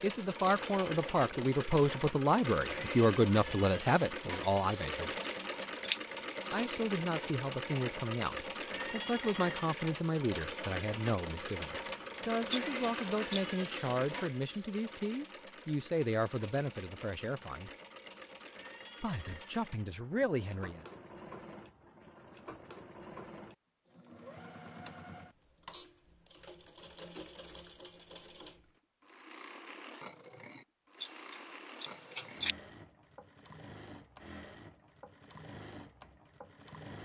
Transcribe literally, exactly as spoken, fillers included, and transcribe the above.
It's at the far corner of the park that we propose to put the library, if you are good enough to let us have it, was all I ventured. I still did not see how the thing was coming out, but such was my confidence in my leader that I had no misgivings. Does Missus Wells vote to make any charge for admission to these teas? You say they are for the benefit of the Fresh Air Fund. By the jumping Disraeli, Henriette.